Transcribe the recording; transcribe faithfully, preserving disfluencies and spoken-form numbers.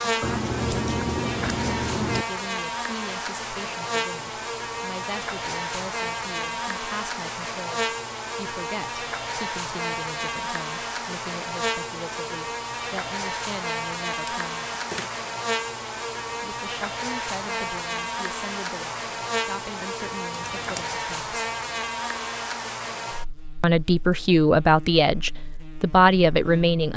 You've given me a keen anticipation for dinner. My zest with you enjoys my view, and past my control. You forget," she continued in a different tone, looking at her speculatively, "that understanding may never come." With the shuffling tread of the blinds he ascended the walk, stopping uncertainly at the foot of the steps. On a deeper hue about the edge, the body of it remaining